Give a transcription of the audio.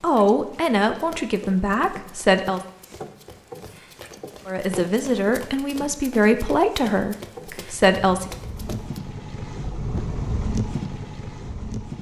"Oh, Anna, won't you give them back?" said Elsa. "Laura is a visitor, and we must be very polite to her," said Elsie.